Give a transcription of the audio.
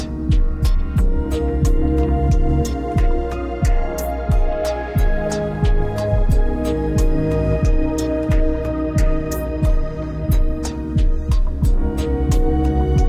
(no speech)